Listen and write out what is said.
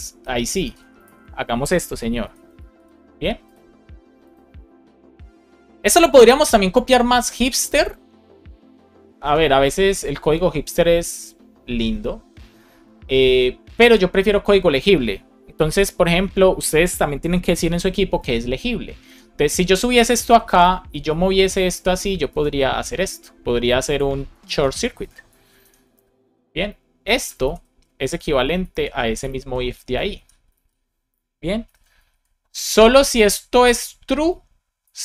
ahí sí, hagamos esto, señor. Bien. Eso lo podríamos también copiar más hipster. A ver, a veces el código hipster es lindo. Pero yo prefiero código legible. Entonces, por ejemplo, ustedes también tienen que decir en su equipo que es legible. Entonces, si yo subiese esto acá y yo moviese esto así, yo podría hacer esto. Podría hacer un short circuit. Bien, esto es equivalente a ese mismo if de ahí. Bien, solo si esto es true,